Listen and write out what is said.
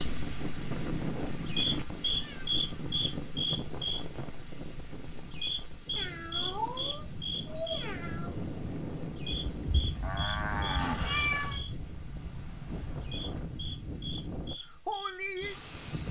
Huli!